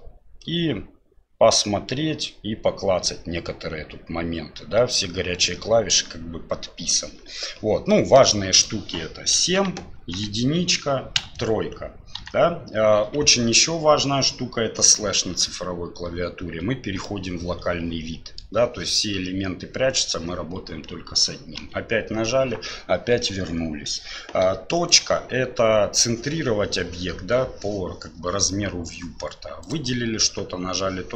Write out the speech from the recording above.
и посмотреть и поклацать некоторые тут моменты, да, все горячие клавиши как бы подписаны. Вот, ну, важные штуки это 7, единичка, тройка. Да? Очень еще важная штука это слэш на цифровой клавиатуре. Мы переходим в локальный вид. Да? То есть все элементы прячутся, мы работаем только с одним. Опять нажали, опять вернулись. Точка это центрировать объект, да, по как бы размеру вьюпорта. Выделили что-то, нажали